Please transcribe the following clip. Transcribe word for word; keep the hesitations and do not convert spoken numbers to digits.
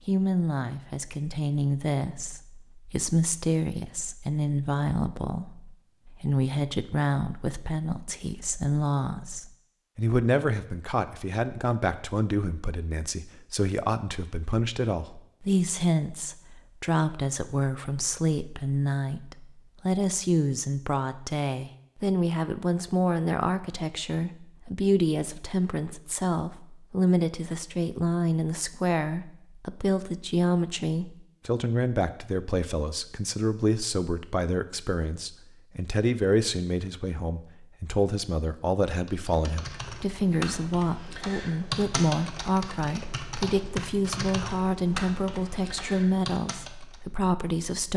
Human life as containing this is mysterious and inviolable, and we hedge it round with penalties and laws. And he would never have been caught if he hadn't gone back to undo him, put in Nancy, so he oughtn't to have been punished at all. These hints, dropped as it were from sleep and night, let us use in broad day. Then we have it once more in their architecture, a beauty as of temperance itself, limited to the straight line and the square, a builded geometry. Children ran back to their playfellows, considerably sobered by their experience, and Teddy very soon made his way home and told his mother all that had befallen him. The fingers of Watt, Fulton, Whitmore, Arkwright predict the fusible, hard, and temperable texture of metals, the properties of stone.